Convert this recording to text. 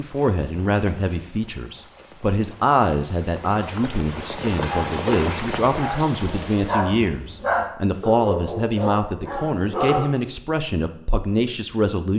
forehead and rather heavy features, but his eyes had that odd drooping of the skin above the lids which often comes with advancing years, and the fall of his heavy mouth at the corners gave him an expression of pugnacious resolution.